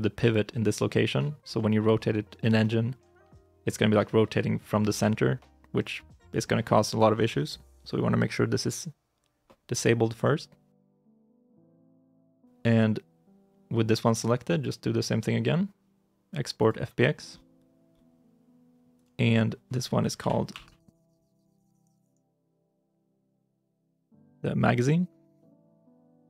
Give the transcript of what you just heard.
the pivot in this location. So when you rotate it in engine, it's going to be like rotating from the center, which is going to cause a lot of issues. So we want to make sure this is disabled first. And with this one selected, just do the same thing again. Export FBX. And this one is called the magazine.